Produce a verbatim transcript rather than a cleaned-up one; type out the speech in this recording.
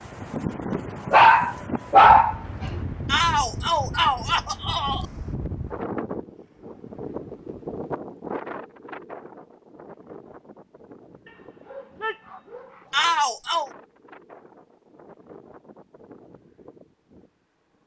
Ow! Ow! Ow! Ow! Ow! Ow! Ow!